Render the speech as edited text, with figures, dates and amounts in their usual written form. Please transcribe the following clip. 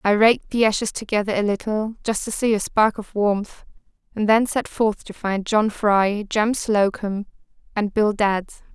I raked the ashes together a little, just to see a spark of warmth, and then set forth to find John Fry, Jem Slocum, and Bill Dadd.